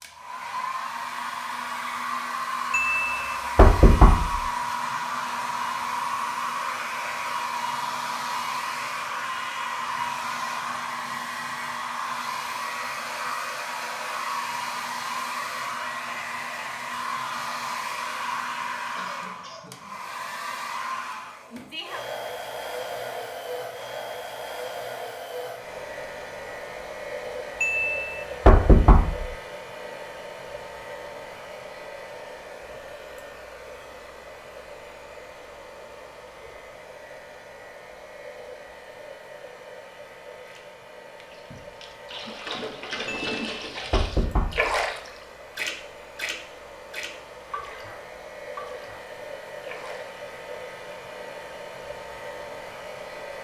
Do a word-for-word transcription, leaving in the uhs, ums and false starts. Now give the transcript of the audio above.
(no speech)